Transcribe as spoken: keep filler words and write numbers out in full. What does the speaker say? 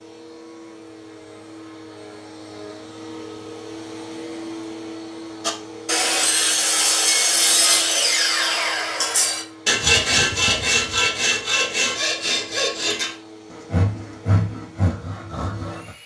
(no speech)